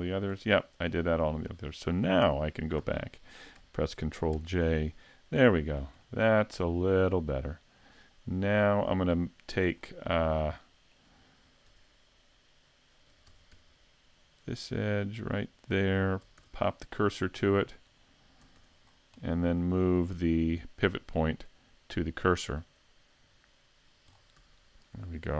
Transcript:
the others. Yep, I did that all on the others. So now I can go back, press Control J. There we go. That's a little better. Now I'm going to take this edge right there, pop the cursor to it, and then move the pivot point to the cursor. There we go.